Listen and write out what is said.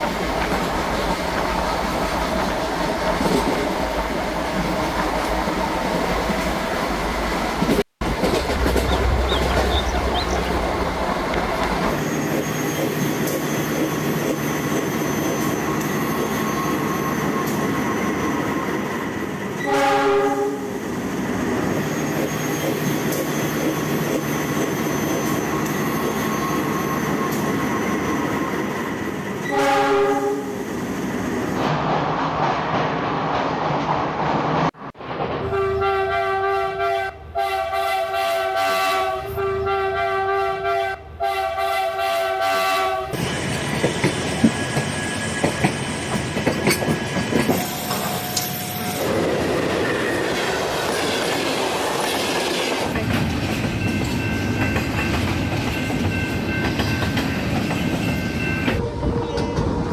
(no speech)